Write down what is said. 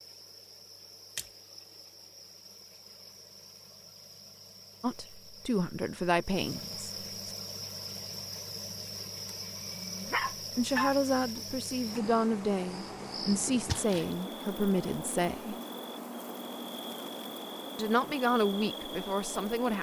Not 200 for thy pains. And Scheherazade perceived the dawn of day, and ceased saying her permitted say. It had not been gone a week before something would happen.